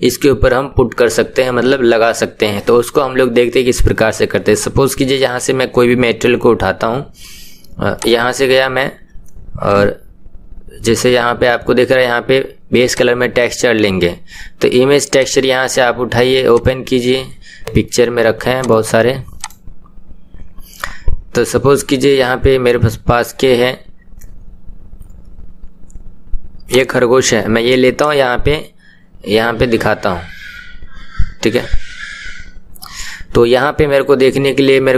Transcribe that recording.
इसके ऊपर हम पुट कर सकते हैं, मतलब लगा सकते हैं। तो उसको हम लोग देखते हैं किस प्रकार से करते हैं। सपोज कीजिए यहाँ से मैं कोई भी मटेरियल को उठाता हूँ, यहाँ से गया मैं, और जैसे यहाँ पे आपको दिख रहा है, यहाँ पे बेस कलर में टेक्सचर लेंगे। तो इमेज टेक्सचर यहाँ से आप उठाइए, ओपन कीजिए, पिक्चर में रखे हैं बहुत सारे। तो सपोज कीजिए यहाँ पे मेरे पास क्या है, ये खरगोश है, मैं ये लेता हूँ, यहाँ पे दिखाता हूँ, ठीक है। तो यहाँ पे मेरे को देखने के लिए